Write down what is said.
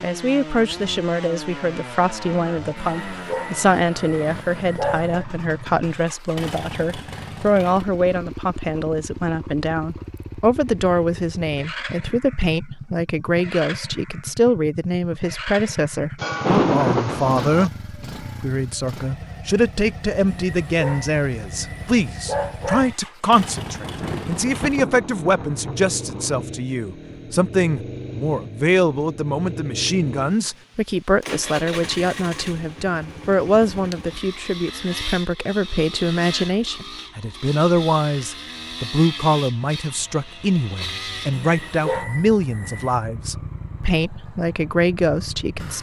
As we approached the Shimerdas, we heard the frosty whine of the pump and saw Antonia, her head tied up and her cotton dress blown about her, throwing all her weight on the pump handle as it went up and down. Over the door was his name, and through the paint, like a gray ghost, you could still read the name of his predecessor. How long, Father? Queried Sorka. Should it take to empty the Gens areas? Please, try to concentrate and see if any effective weapon suggests itself to you. Something more available at the moment than machine guns. Ricky burnt this letter, which he ought not to have done, for it was one of the few tributes Miss Pembroke ever paid to imagination. Had it been otherwise, the blue collar might have struck anywhere and wiped out millions of lives. Paint, like a gray ghost, you could